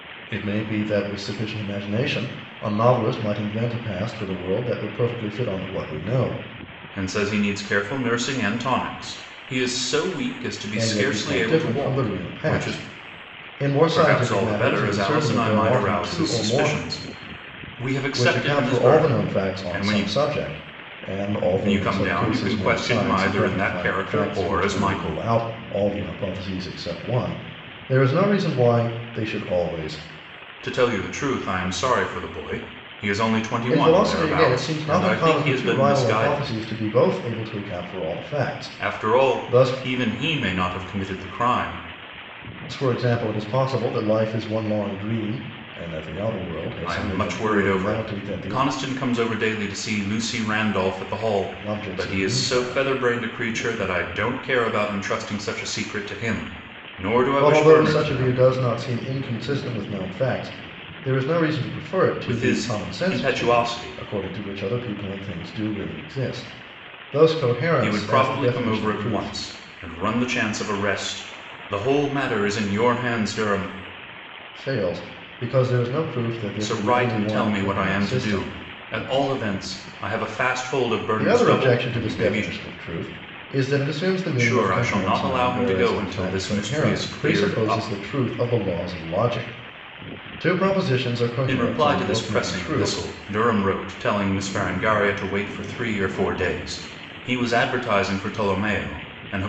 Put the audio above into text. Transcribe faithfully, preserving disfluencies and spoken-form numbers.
It may be that with sufficient imagination, a novelist might invent a past for the world that would perfectly fit onto what we know. And says he needs careful nursing and tonics. He is so weak as to be and scarcely able to walk, from the real past. Which is in more perhaps all the better, as Alice and I might arouse his suspicions. We have accepted him as all the known facts on some subject, and all when you come down, you can question him either in that character or as Michael. Out all the hypotheses except one. There is no reason why they should always. To tell you the truth, I am sorry for the boy. He is only twenty-one. In philosophy, again, it seems not uncommon for two rival hypotheses to be both able to account for all the facts. After all, thus, even he may not have committed the crime. For example, it is possible that life is one long dream, and that the outer world has I am much worried over it. Coniston comes over daily to see Lucy Randolph at the Hall, but he is so feather-brained a creature that I don't care about entrusting such a secret to him. Nor do I wish although such a view does not seem inconsistent with known facts, there is no reason to prefer it to with his common sense impetuosity, according to which other people and things do really exist. Those coherence he would probably come over at once and run the chance of arrest. The whole matter is in your hands, Durham. Fails, because there is no proof that this so write and tell me what I am to do. At all events, I have a fast hold of Burnham's double. The other objection to this definition of truth is that it assumes the meaning sure, of I shall not allow him to go until this mystery is cleared up. The truth of the laws of logic. Two propositions are coherent. In reply to this pressing epistle, Durham wrote, telling Miss Berengaria to wait for three or four days. He was advertising for Tolomeo, and